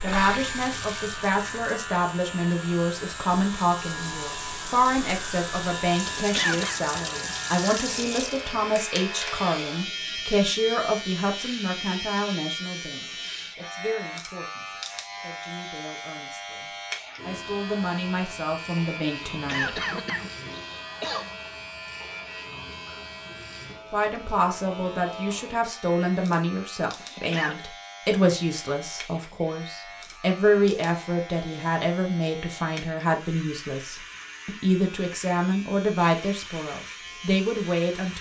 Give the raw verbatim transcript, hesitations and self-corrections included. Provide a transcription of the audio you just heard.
The lavishness of this bachelor establishment of yours is common talk in New York, far in excess of a bank cashier's salary. I want to see Mister Thomas H. Carlin, cashier of the Hudson Mercantile National Bank. It's very important," said Jimmie Dale earnestly. "I stole the money myself from the bank tonight." "Quite impossible that you should have stolen the money yourself, and it was useless, of course. Every effort that he had ever made to find her had been useless, either to examine or divide their spoils. They would wait until